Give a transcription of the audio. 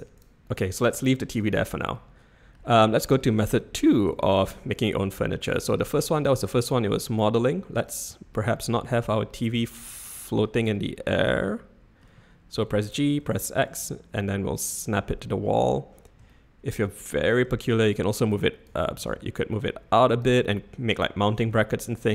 Okay, so let's leave the TV there for now. Let's go to method 2 of making your own furniture. So the first one, that was the first one, it was modeling. Let's perhaps not have our TV floating in the air. So press G, press X, and then we'll snap it to the wall. If you're very peculiar, you can also move it, you could move it out a bit and make like mounting brackets and things.